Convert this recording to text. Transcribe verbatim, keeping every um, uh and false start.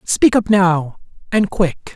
Speak up now, and quick.